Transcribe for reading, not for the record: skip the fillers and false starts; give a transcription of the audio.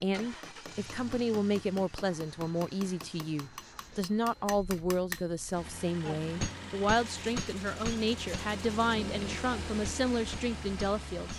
And if company will make it more pleasant or more easy to you, does not all the world go the self-same way? The wild strength in her own nature had divined and shrunk from a similar strength in Delafield.